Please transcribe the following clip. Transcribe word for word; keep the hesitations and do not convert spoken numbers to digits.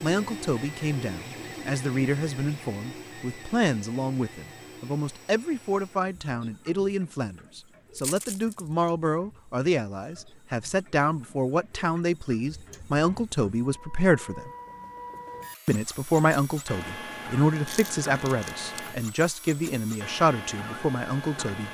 My Uncle Toby came down, as the reader has been informed, with plans along with him of almost every fortified town in Italy and Flanders. So let the Duke of Marlborough, or the Allies, have set down before what town they pleased, my Uncle Toby was prepared for them. Minutes before my Uncle Toby, in order to fix his apparatus, and just give the enemy a shot or two before my Uncle Toby